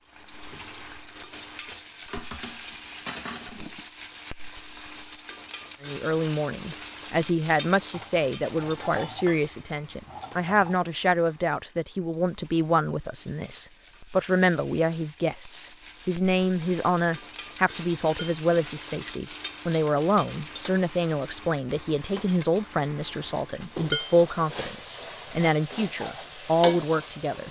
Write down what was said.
In the early morning, as he had much to say that would require serious attention. I have not a shadow of doubt that he will want to be one with us in this. But remember, we are his guests. His name, his honor, have to be thought of as well as his safety. When they were alone, Sir Nathaniel explained that he had taken his old friend Mr. Salton into full confidence, and that in future all would work together